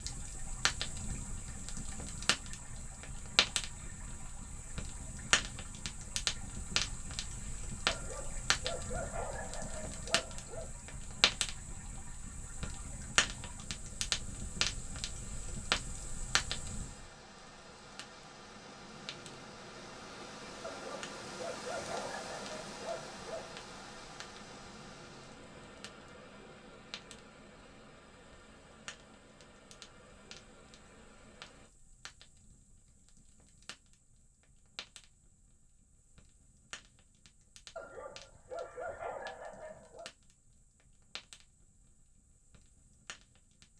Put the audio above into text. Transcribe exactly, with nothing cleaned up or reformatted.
(no speech)